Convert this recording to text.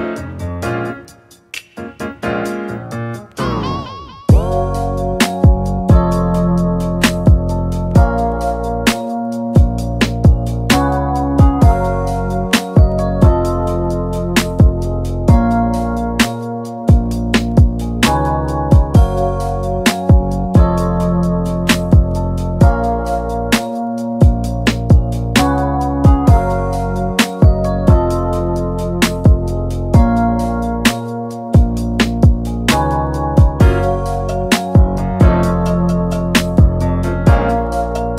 (no speech)